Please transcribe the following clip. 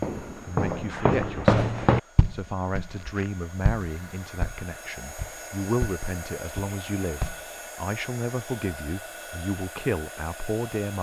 and make you forget yourself, so far as to dream of marrying into that connection. You will repent it as long as you live. I shall never forgive you, and you will kill our poor dear mother.